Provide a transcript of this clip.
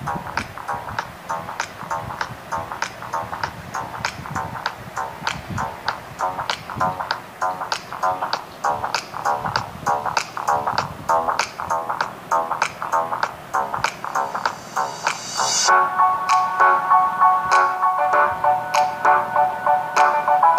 (no speech)